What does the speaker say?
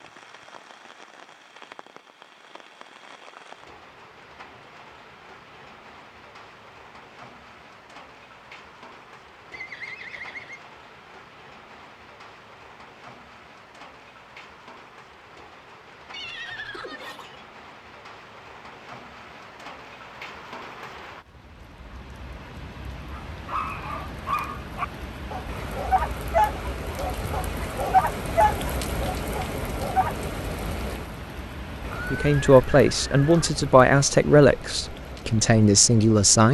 Came to our place and wanted to buy Aztec relics. Contained a singular sign